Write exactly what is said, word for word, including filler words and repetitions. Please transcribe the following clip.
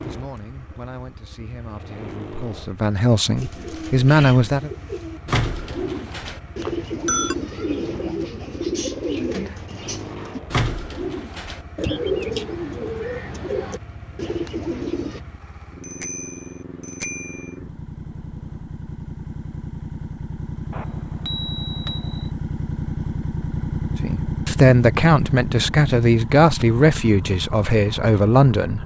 This morning, when I went to see him after his repulse of Van Helsing, his manner was that of... Then the Count meant to scatter these ghastly refuges of his over London.